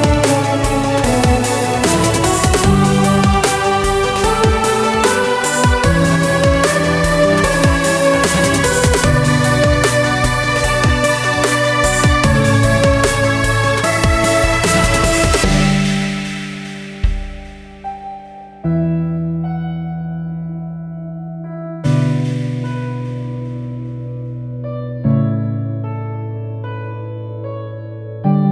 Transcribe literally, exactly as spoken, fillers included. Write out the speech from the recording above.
(no speech)